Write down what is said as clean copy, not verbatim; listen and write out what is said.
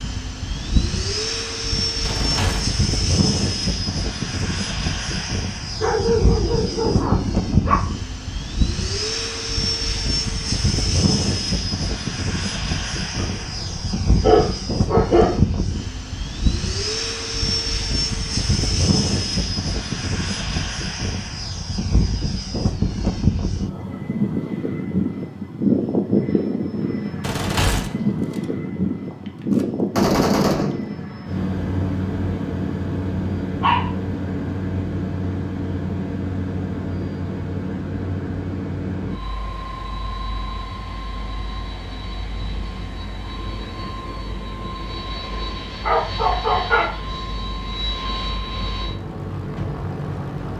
(no speech)